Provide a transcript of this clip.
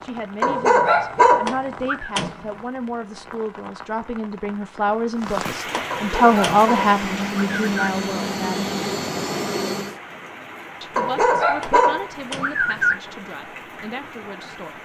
She had many visitors, and not a day passed without one or more of the schoolgirls dropping in to bring her flowers and books, and tell her all the happenings in the Green Mile world that day. The buses were put on a table in the passage to dry, and afterwards stored.